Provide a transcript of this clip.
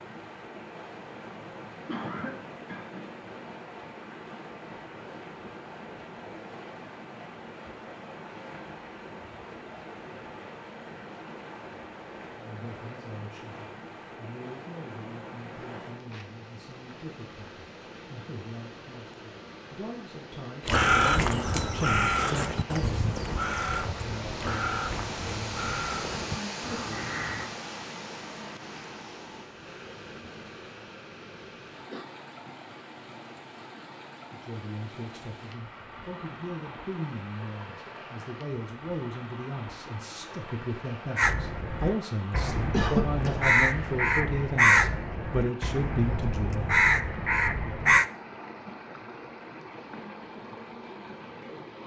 Magari sarà uscita addirittura di similitudine perfetta. Regardless of time, change. Jordan expected them. They could hear the booming noise as the whales rose under the ice and struck it with their backs. I also must sleep, for I have had none for 48 hours, but it should be to joy.